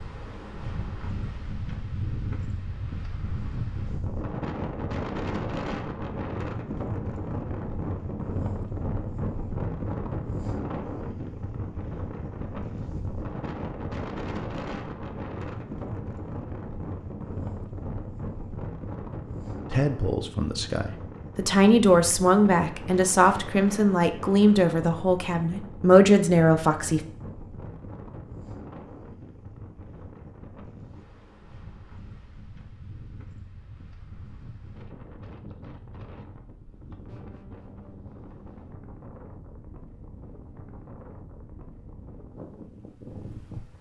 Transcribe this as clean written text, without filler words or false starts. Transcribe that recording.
Tadpoles from the sky. The tiny door swung back, and a soft crimson light gleamed over the whole cabinet. Modred's narrow, foxy...